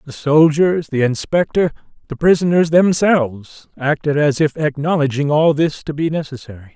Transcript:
The soldiers, the inspector, the prisoners themselves acted as if acknowledging all this to be necessary.